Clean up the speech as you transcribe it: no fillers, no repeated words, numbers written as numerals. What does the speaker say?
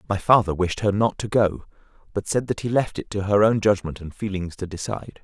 My father wished her not to go, but said that he left it to her own judgment and feelings to decide.